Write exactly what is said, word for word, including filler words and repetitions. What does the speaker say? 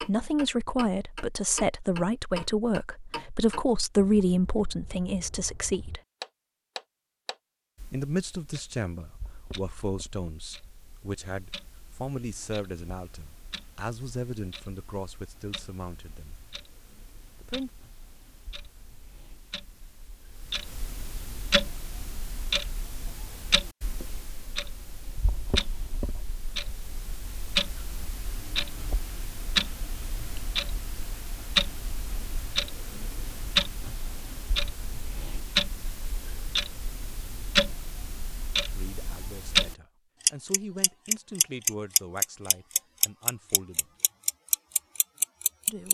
Nothing is required but to set the right way to work, but of course the really important thing is to succeed. In the midst of this chamber were four stones, which had formerly served as an altar, as was evident from the cross which still surmounted them. Prin- And so he went instantly towards the wax light and unfolded it.